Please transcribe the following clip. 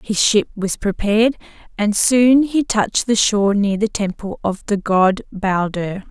His ship was prepared, and soon he touched the shore near the temple of the god Balder.